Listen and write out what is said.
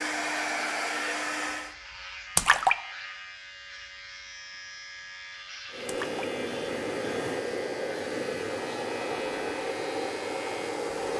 (no speech)